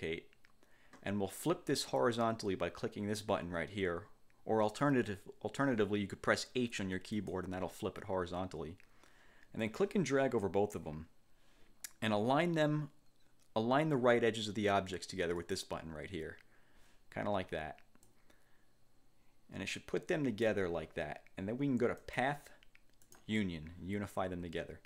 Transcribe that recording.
duplicate, and we'll flip this horizontally by clicking this button right here, or alternatively you could press H on your keyboard and that'll flip it horizontally. And then click and drag over both of them and align the right edges of the objects together with this button right here, kind of like that. And it should put them together like that, and then we can go to Path Union and unify them together.